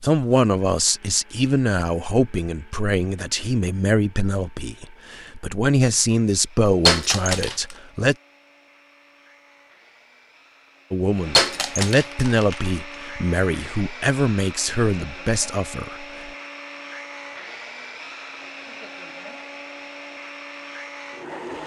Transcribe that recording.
Some one of us is even now hoping and praying that he may marry Penelope. But when he has seen this bow and tried it, let a woman, and let Penelope marry whoever makes her the best offer.